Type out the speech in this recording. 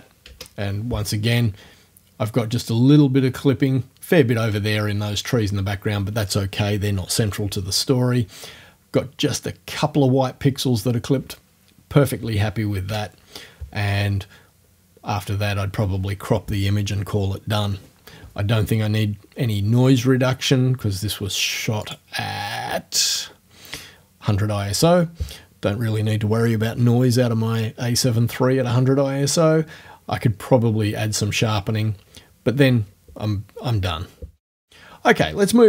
And once again, I've got just a little bit of clipping, fair bit over there in those trees in the background, but that's okay. They're not central to the story. Got just a couple of white pixels that are clipped. Perfectly happy with that. And after that, I'd probably crop the image and call it done. I don't think I need any noise reduction because this was shot at 100 ISO. Don't really need to worry about noise out of my A7 III at 100 ISO. I could probably add some sharpening, but then I'm done. Okay, let's move